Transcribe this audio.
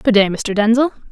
Good day, Mr. Denzel.